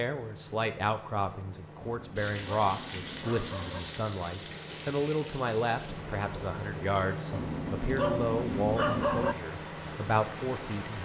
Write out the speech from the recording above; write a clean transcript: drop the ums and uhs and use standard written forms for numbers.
There were slight outcroppings of quartz-bearing rock which glistened in the sunlight, and a little to my left, perhaps 100 yards, appeared a low walled enclosure, about 4 feet in